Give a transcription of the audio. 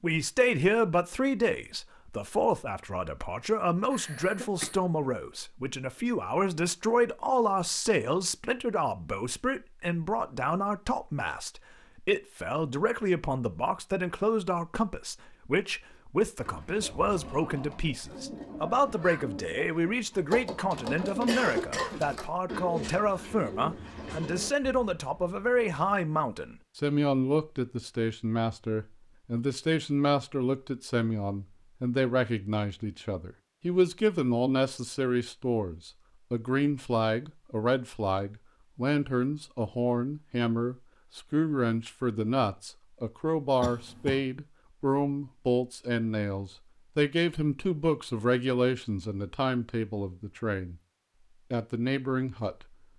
We stayed here but 3 days. The 4th after our departure, a most dreadful storm arose, which in a few hours destroyed all our sails, splintered our bowsprit, and brought down our topmast. It fell directly upon the box that enclosed our compass, which, with the compass, was broken to pieces. About the break of day, we reached the great continent of America, that part called Terra Firma, and descended on the top of a very high mountain. Semyon looked at the station master, and the station master looked at Semyon, and they recognized each other. He was given all necessary stores: a green flag, a red flag, lanterns, a horn, hammer, screw-wrench for the nuts, a crowbar, spade, broom, bolts, and nails. They gave him 2 books of regulations and a timetable of the train. At the neighboring hut,